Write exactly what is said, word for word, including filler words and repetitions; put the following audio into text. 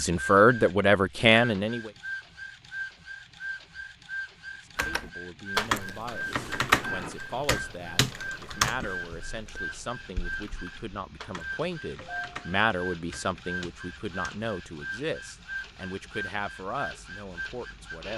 It's inferred that whatever can in any way capable of being known by us, whence it follows that, if matter were essentially something with which we could not become acquainted, matter would be something which we could not know to exist, and which could have for us no importance whatever.